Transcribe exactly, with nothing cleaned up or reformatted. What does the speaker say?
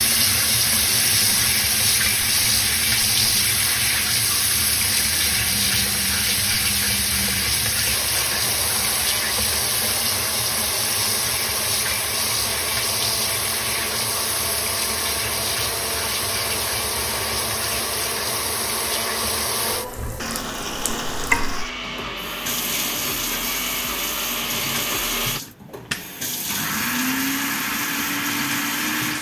(no speech)